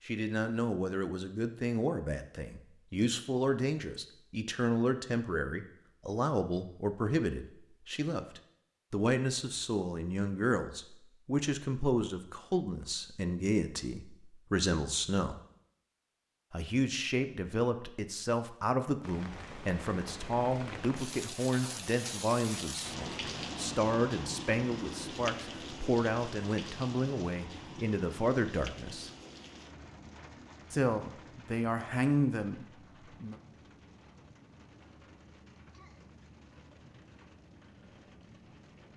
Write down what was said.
She did not know whether it was a good thing or a bad thing, useful or dangerous, eternal or temporary, allowable or prohibited. She loved. The whiteness of soul in young girls, which is composed of coldness and gaiety, resembles snow. A huge shape developed itself out of the gloom, and from its tall, duplicate horns, dense volumes of smoke, starred and spangled with sparks, poured out and went tumbling away into the farther darkness. Still, they are hanging them.